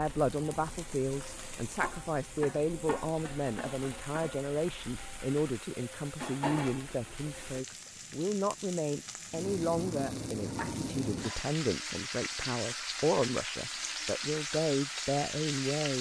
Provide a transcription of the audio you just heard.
their blood on the battlefields and sacrificed the available armed men of an entire generation in order to encompass a union with their kinsfolk, will not remain any longer in an attitude of dependence on great powers or on Russia, but will go their own way.